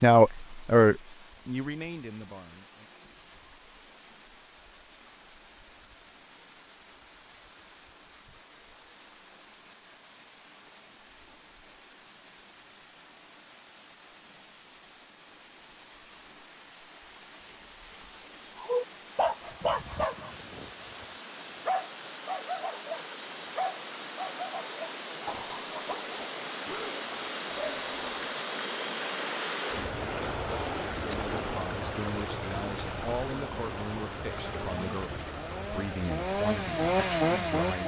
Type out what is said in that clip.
Now, or you remained in the barn. During which the eyes of all in the courtroom were fixed upon the girl, breathing in quantities of sweet joy